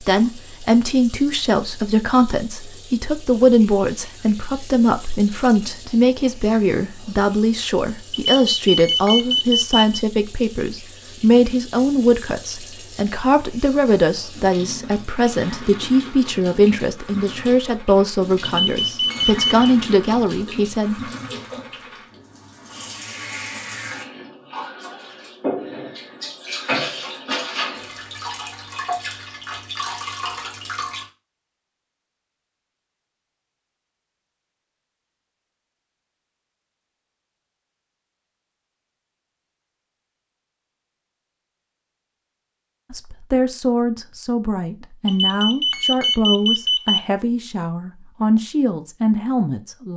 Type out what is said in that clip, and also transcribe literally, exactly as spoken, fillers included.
Then, emptying two shelves of their contents, he took the wooden boards and propped them up in front to make his barrier doubly sure. He illustrated all his scientific papers, made his own woodcuts, and carved the reredos that is at present the chief feature of interest in the church at Bolsover-Conyers. "If it's gone into the gallery," he said. Their swords so bright, and now sharp blows a heavy shower on shields and helmets